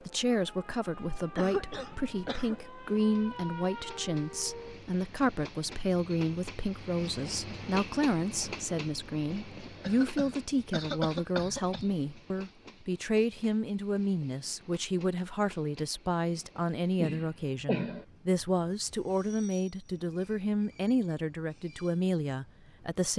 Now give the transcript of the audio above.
The chairs were covered with the bright, pretty pink, green, and white chintz, and the carpet was pale green with pink roses. "Now, Clarence," said Miss Green, "you fill the tea kettle while the girls help me." Betrayed him into a meanness which he would have heartily despised on any other occasion. This was to order the maid to deliver him any letter directed to Amelia, at the same